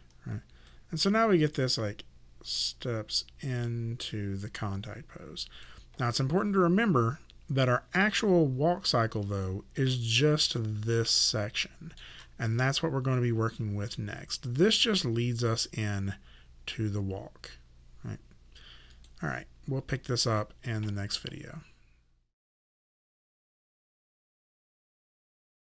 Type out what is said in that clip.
right? And so now we get this like steps into the Condite pose. Now it's important to remember that our actual walk cycle though is just this section, and that's what we're going to be working with next. This just leads us in to the walk, right? All right, we'll pick this up in the next video.